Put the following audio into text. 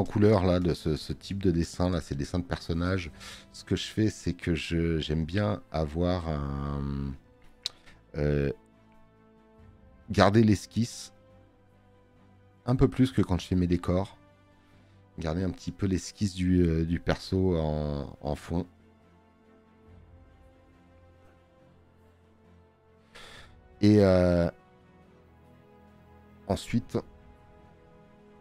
en couleur là, de ce type de dessin là, ces dessins de personnages, ce que je fais, c'est que j'aime bien avoir garder l'esquisse un peu plus que quand je fais mes décors. Garder un petit peu l'esquisse du perso en fond. Et ensuite,